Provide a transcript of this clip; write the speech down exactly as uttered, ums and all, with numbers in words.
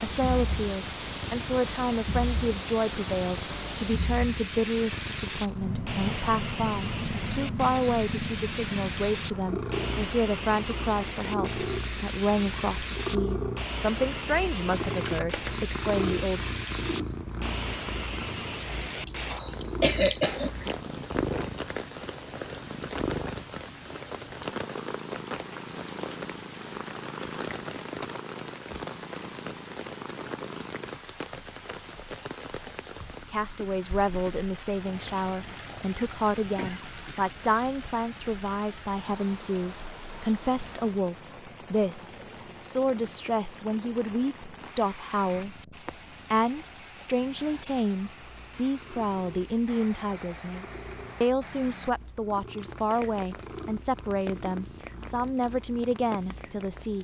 A sail appeared, and for a time a frenzy of joy prevailed, to be turned to bitterest disappointment when it passed by, too far away to see the signals waved to them, or hear the frantic cries for help that rang across the sea. "Something strange must have occurred!" exclaimed the old castaways reveled in the saving shower, and took heart again, like dying plants revived by heaven's dew. Confessed a wolf, this, sore distressed when he would weep, doth howl. And, strangely tame, these prowl the Indian tiger's mates. Gale soon swept the watchers far away, and separated them, some never to meet again till the sea